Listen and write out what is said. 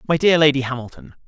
My dear Lady Hamilton,